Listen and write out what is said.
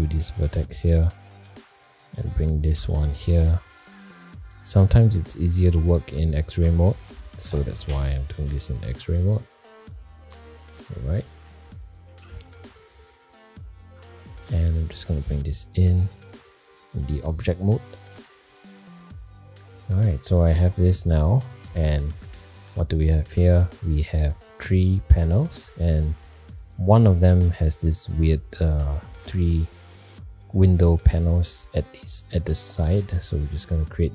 this vertex here and bring this one here. Sometimes it's easier to work in X-ray mode, so that's why I'm doing this in X-ray mode. All right, and I'm just going to bring this in the object mode. All right, so I have this now, and what do we have here? We have 3 panels, and one of them has this weird 3 window panels at the side, so we're just going to create